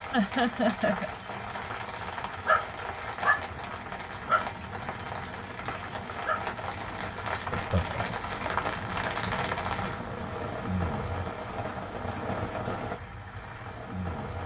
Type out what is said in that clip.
(no speech)